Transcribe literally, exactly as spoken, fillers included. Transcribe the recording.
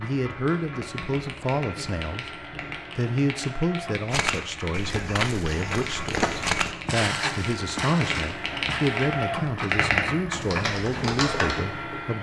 He had heard of the supposed fall of snails, that he had supposed that all such stories had gone the way of witch stories. In fact, to his astonishment, he had read an account of this absurd story in a local newspaper